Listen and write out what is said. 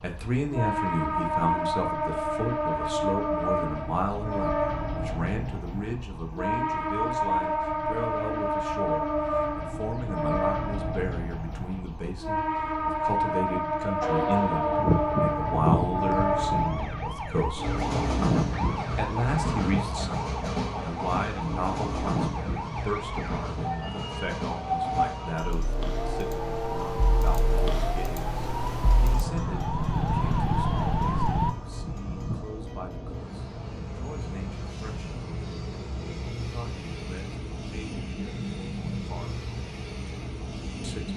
At 3 in the afternoon, he found himself at the foot of a slope more than a mile in length, which ran to the ridge of a range of hills lying parallel with the shore, and forming a monotonous barrier between the basin of cultivated country inland and the wilder scene of the coast. At last he reached the summit, and a wide and novel prospect burst upon him with an effect almost like that of the Pacific about the gaze. He descended and came to a small basin of sea close by the cliffs. Troy's nature freshened a little. He thought he was best to take farther.